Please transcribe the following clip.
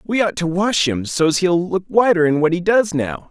We ought to wash him so's he'll look whiter in what he does now.